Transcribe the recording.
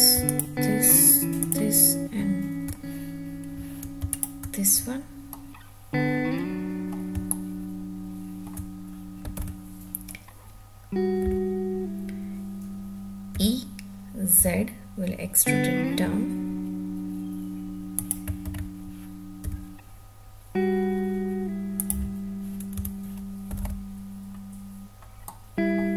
this and this one. Z will extrude it down.